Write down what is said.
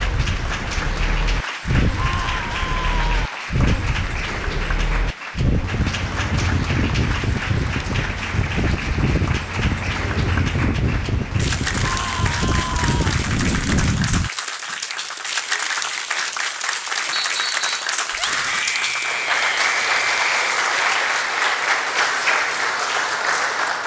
(no speech)